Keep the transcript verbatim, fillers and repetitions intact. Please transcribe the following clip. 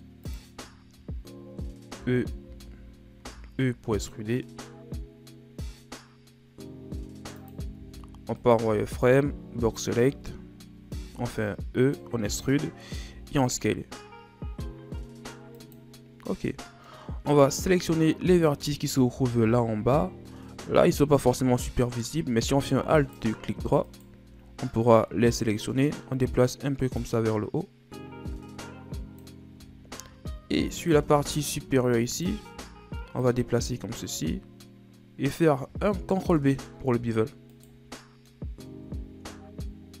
E, E pour extruder. On part en wireframe, box select, on fait un E, on extrude et on scale. Ok. On va sélectionner les vertices qui se trouvent là en bas. Là, ils ne sont pas forcément super visibles, mais si on fait un Alt de clic droit, on pourra les sélectionner. On déplace un peu comme ça vers le haut. Et sur la partie supérieure ici, on va déplacer comme ceci et faire un contrôle B pour le bevel.